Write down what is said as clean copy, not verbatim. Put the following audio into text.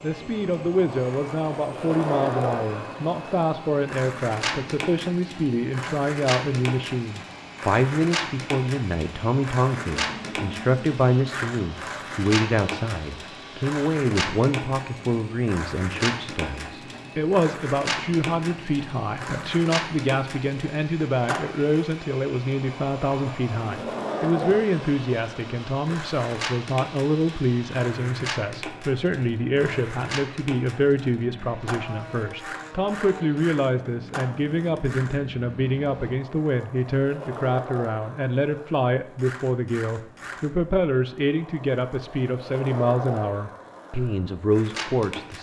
The speed of the Wizard was now about 40 miles an hour, not fast for an aircraft, but sufficiently speedy in trying out a new machine. 5 minutes before midnight, Tommy Tonker, instructed by Mr. Wu, who waited outside, came away with 1 pocket full of rings and shirt studs. It was about 200 feet high, but soon after the gas began to enter the bag, it rose until it was nearly 5,000 feet high. He was very enthusiastic, and Tom himself was not a little pleased at his own success, for certainly the airship had looked to be a very dubious proposition at first. Tom quickly realized this, and giving up his intention of beating up against the wind, he turned the craft around and let it fly before the gale, the propellers aiding to get up a speed of 70 miles an hour. Panes of rose quartz, the